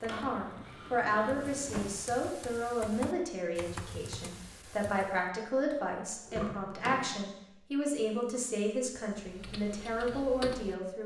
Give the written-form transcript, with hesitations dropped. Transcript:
the car, where Albert received so thorough a military education that by practical advice and prompt action, he was able to save his country from the terrible ordeal through